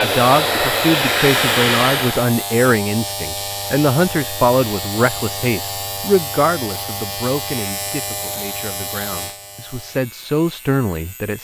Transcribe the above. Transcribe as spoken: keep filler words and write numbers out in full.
The dog, pursued the chase of Reynard with unerring instinct, and the hunters followed with reckless haste, regardless of the broken and difficult nature of the ground. This was said so sternly that it